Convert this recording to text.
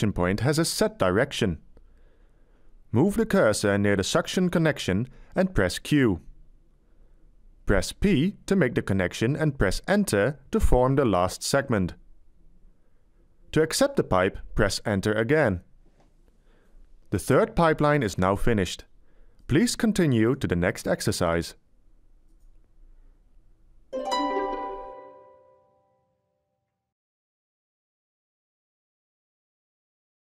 suction point has a set direction. Move the cursor near the suction connection and press Q. Press P to make the connection and press Enter to form the last segment. To accept the pipe, press Enter again. The third pipeline is now finished. Please continue to the next exercise.